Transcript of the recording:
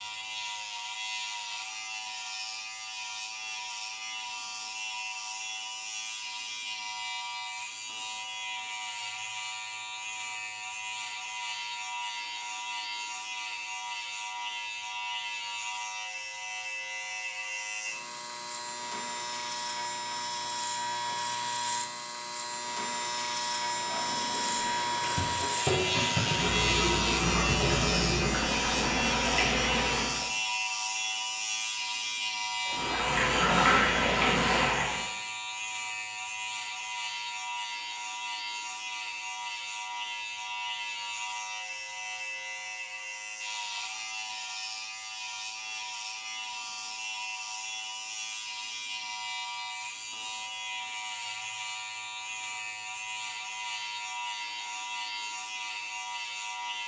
(no speech)